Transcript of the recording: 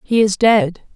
He is dead.